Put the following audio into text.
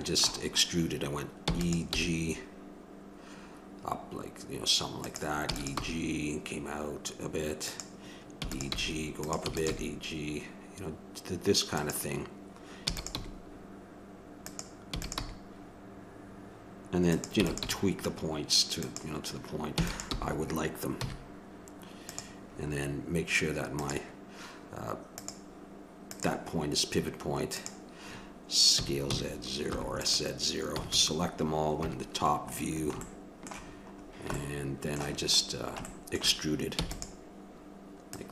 just extruded. I went EG up, like, you know, something like that. EG came out a bit. EG, go up a bit. EG, you know, this kind of thing. And then, you know, tweak the points to, you know, to the point I would like them. And then make sure that my that point is pivot point. Scale Z0 or SZ0. Select them all, went in the top view, and then I just extruded like